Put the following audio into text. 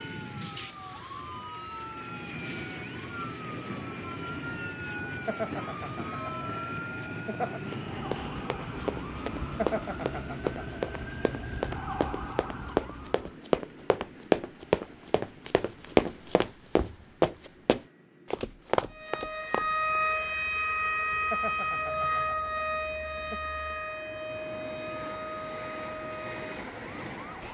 (no speech)